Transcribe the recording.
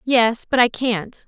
Yes, but I can't.